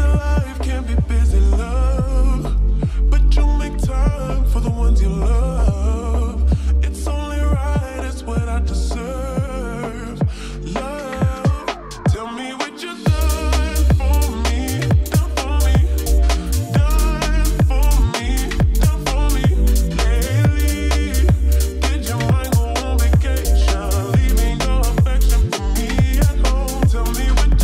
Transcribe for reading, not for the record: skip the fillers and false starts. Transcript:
Life can be busy, love, but you make time for the ones you love. It's only right, it's what I deserve. Love, tell me what you done for me, done for me, done for me, done for me lately. Did your mind go on vacation, leaving your affection for me at home? Tell me what